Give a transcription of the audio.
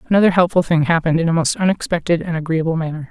Another helpful thing happened in a most unexpected and agreeable manner.